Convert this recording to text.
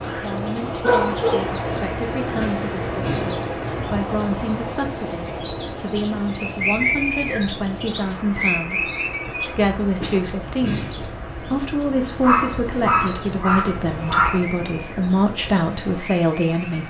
Government to allocate expected returns of its resource by granting the subsidy to the amount of £120,000, together with 2/15. After all his forces were collected, he divided them into 3 bodies and marched out to assail the enemy.